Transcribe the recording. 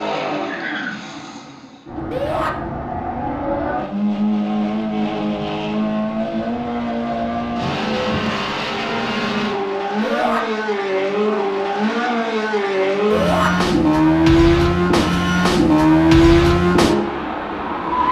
(no speech)